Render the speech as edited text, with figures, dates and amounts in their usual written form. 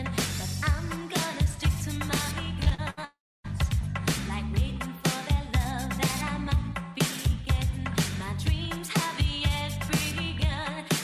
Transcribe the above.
(no speech)